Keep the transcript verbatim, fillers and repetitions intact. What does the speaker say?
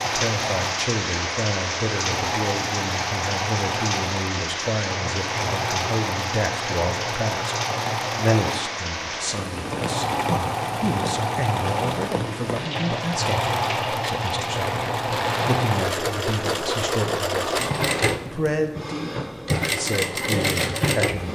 terrified children crying bitterly that the old woman who had hitherto remained as quiet as if she had been holding death while it passed, menaced and soundless. "He was so angry already, he forgot to ask after it," said Mister Shadow, looking after the beetles who stroked her. "Fred," he said, catching